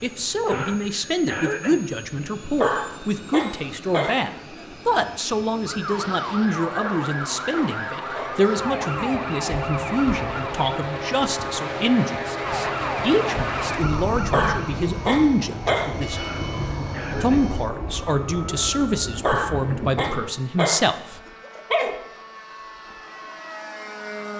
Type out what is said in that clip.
If so, he may spend it with good judgment or poor, with good taste or bad. But, so long as he does not injure others in the spending of it, there is much vagueness and confusion in the talk of justice or injustice. Each must, in large measure, be his own judge of the wisdom. Some parts are due to services performed by the person himself.